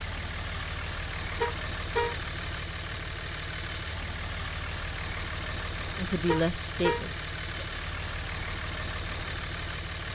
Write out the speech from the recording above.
It could be less stable.